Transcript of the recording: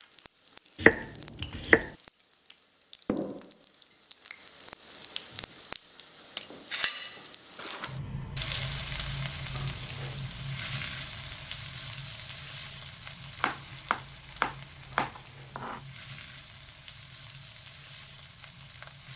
(no speech)